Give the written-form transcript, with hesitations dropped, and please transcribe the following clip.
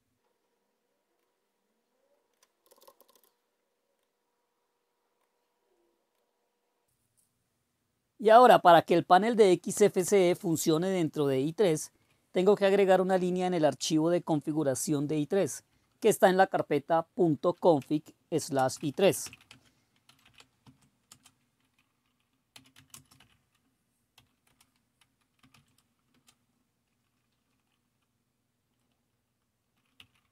Y ahora, para que el panel de XFCE funcione dentro de i3, tengo que agregar una línea en el archivo de configuración de i3, que está en la carpeta .config/i3.